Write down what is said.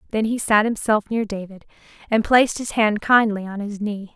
Then he sat himself near David, and placed his hand kindly on his knee.